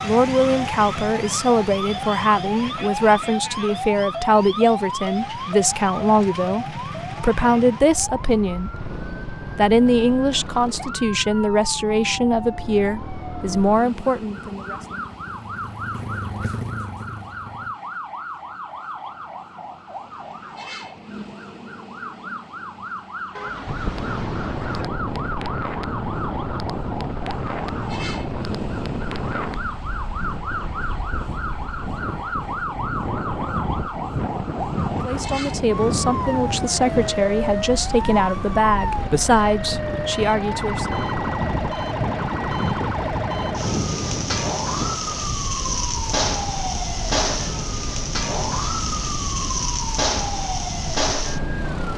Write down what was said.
Lord William Cowper is celebrated for having, with reference to the affair of Talbot Yelverton, Viscount Longueville, propounded this opinion, that in the English Constitution the restoration of a peer is more important than the rest of on the table something which the secretary had just taken out of the bag. Besides, she argued to herself,